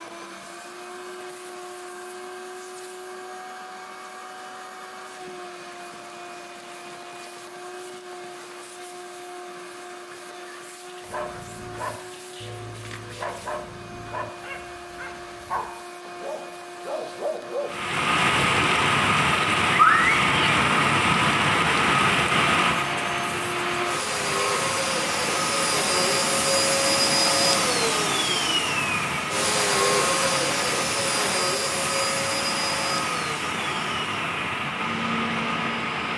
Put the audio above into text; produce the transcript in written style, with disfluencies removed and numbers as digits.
(no speech)